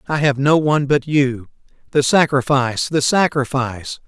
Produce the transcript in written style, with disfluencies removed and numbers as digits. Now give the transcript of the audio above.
I have no one but you. The sacrifice, the sacrifice.